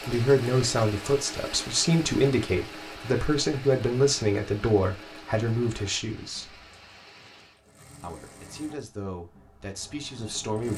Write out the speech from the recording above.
We heard no sound of footsteps, which seemed to indicate that the person who had been listening at the door had removed his shoes. However, it seemed as though that species of stormy